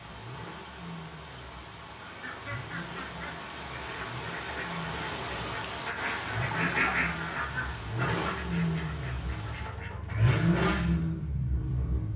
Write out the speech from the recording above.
(no speech)